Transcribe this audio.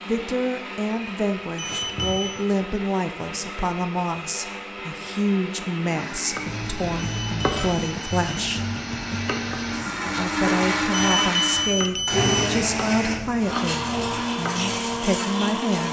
Victor and vanquished rolled limp and lifeless upon the moss, a huge mass of torn and bloody flesh. But I came up unscathed, just smiled quietly, and, taking my hand,